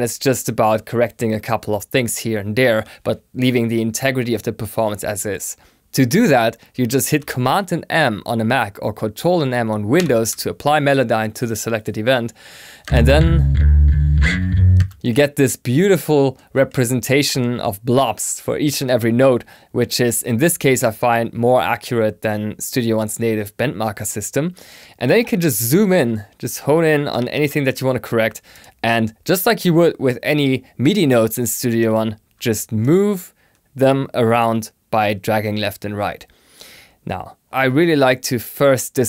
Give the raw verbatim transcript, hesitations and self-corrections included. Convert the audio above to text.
It's just about correcting a couple of things here and there, but leaving the integrity of the performance as is. To do that, you just hit Command and M on a Mac or Control and M on Windows to apply Melodyne to the selected event, and then you get this beautiful representation of blobs for each and every note, which is, in this case, I find more accurate than Studio One's native bend marker system. And then you can just zoom in, just hone in on anything that you want to correct, and just like you would with any MIDI notes in Studio One, just move them around by dragging left and right. Now, I really like to first disable